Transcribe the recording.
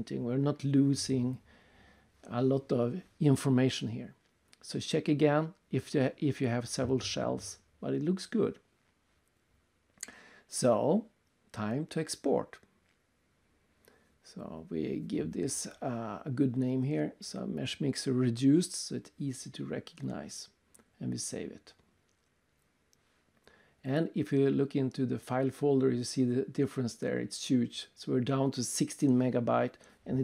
We're not losing a lot of information here. So check again if you have several shells, but it looks good. So time to export. So we give this a good name here. So Mesh Mixer reduced, so it's easy to recognize, and we save it. And if you look into the file folder, you see the difference there. It's huge. So we're down to 16 megabyte, and